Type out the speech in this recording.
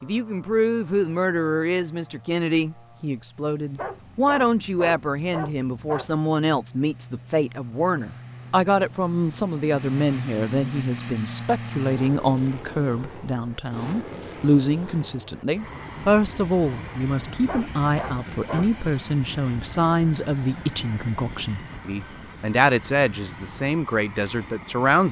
"If you can prove who the murderer is, Mr. Kennedy," he exploded, "why don't you apprehend him before someone else meets the fate of Werner?" "I got it from some of the other men here that he has been speculating on the curb downtown, losing consistently. First of all, you must keep an eye out for any person showing signs of the itching concoction." And at its edge is the same great desert that surrounds